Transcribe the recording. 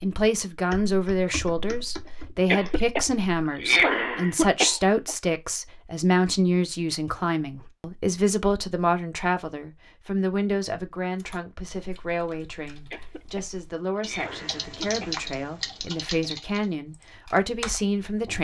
In place of guns over their shoulders, they had picks and hammers, and such stout sticks as mountaineers use in climbing. Is visible to the modern traveler from the windows of a Grand Trunk Pacific Railway train, just as the lower sections of the Caribou Trail in the Fraser Canyon are to be seen from the train